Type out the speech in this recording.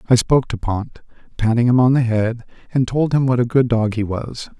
I spoke to Pont, patting him on the head, and told him what a good dog he was.